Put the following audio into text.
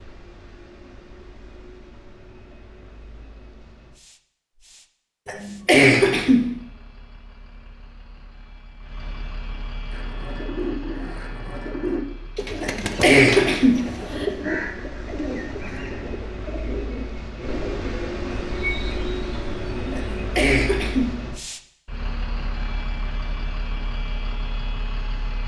(no speech)